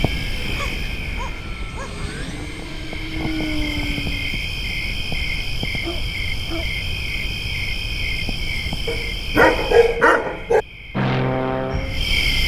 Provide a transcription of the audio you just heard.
(no speech)